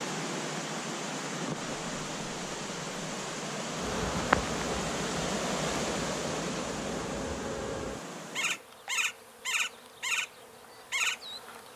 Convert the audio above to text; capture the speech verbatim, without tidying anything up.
(no speech)